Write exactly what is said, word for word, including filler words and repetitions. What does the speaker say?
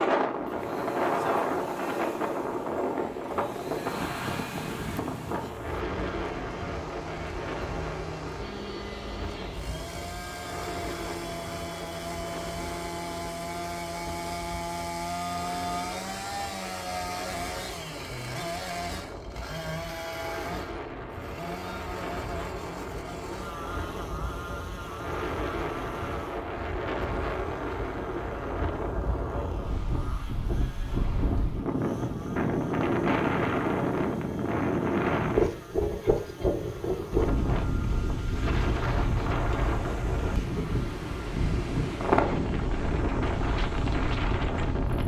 (no speech)